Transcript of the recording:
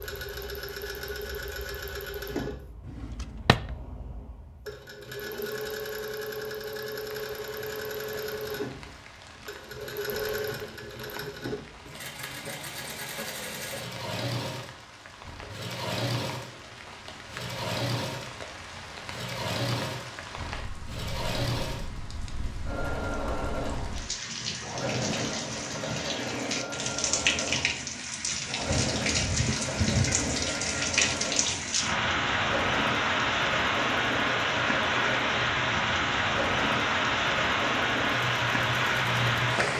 (no speech)